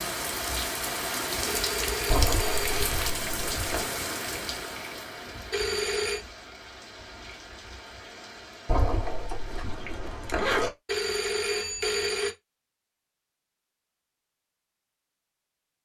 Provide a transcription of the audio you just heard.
(no speech)